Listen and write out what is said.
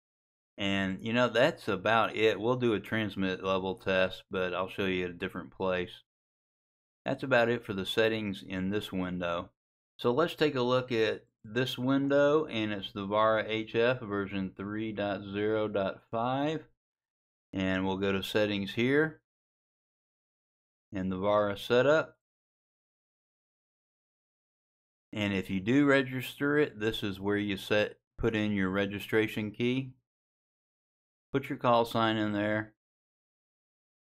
And, you know, that's about it. We'll do a transmit level test, but I'll show you at a different place. That's about it for the settings in this window. So let's take a look at this window, and it's the Vara HF version 3.0.5. And we'll go to settings here, and the Vara setup. And if you do register it, this is where you put in your registration key. Put your call sign in there.